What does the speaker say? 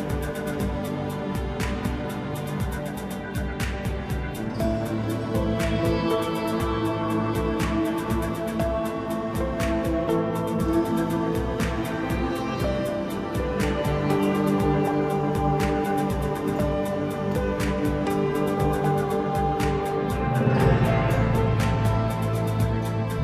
(no speech)